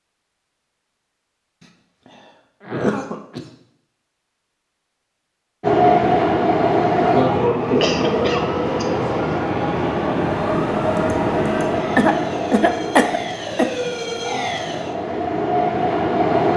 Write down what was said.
(no speech)